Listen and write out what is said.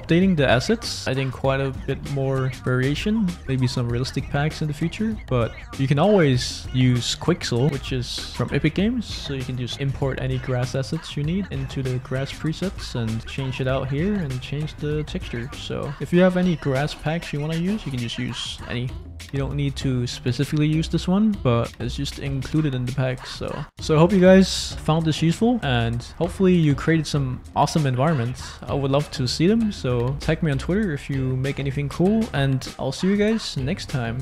Updating the assets, I think quite a bit more variation, maybe some realistic packs in the future, but you can always use Quixel, which is from Epic Games, so you can just import any grass assets you need into the grass presets and change it out here and change the texture. So if you have any grass packs you want to use, you can just use any. You don't need to specifically use this one, but it's just included in the pack. So I hope you guys found this useful, and hopefully you created some awesome environments. I would love to see them, so tag me on Twitter if you make anything cool, and I'll see you guys next time.